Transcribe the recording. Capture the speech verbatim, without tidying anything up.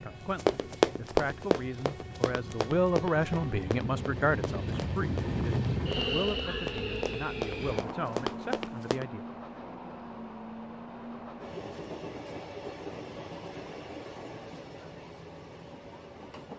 Consequently, this practical reason, or as the will of a rational being, it must regard itself as free. That is, the will of such a being cannot be a will of its own, except under the ideal.